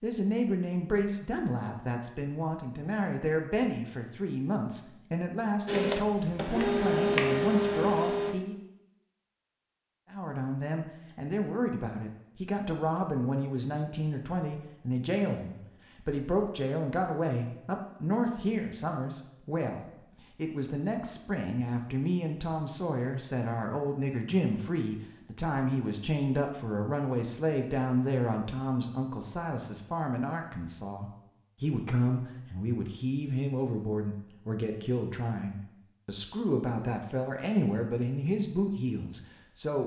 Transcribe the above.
There's a neighbor named Brace Dunlap that's been wanting to marry their Benny for 3 months, and at last they told him point blank and once for all he soured on them, and they're worried about it. He got to robbing when he was 19 or 20, and they jailed him. But he broke jail and got away. Up north here, summers. Well, it was the next spring, after me and Tom Sawyer set our old nigger Jim free, the time he was chained up for a runaway slave down there on Tom's Uncle Silas's farm in Arkansas. He would come, and we would heave him overboard or get killed trying. A screw about that feller anywhere but in his boot heels. So